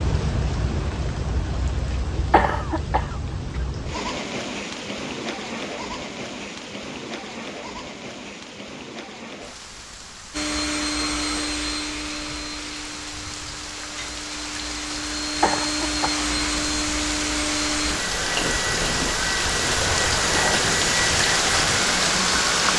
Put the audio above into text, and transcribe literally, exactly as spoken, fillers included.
(no speech)